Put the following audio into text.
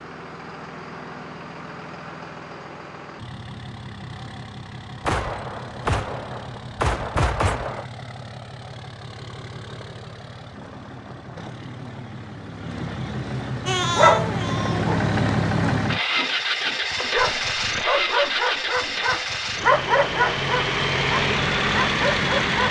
(no speech)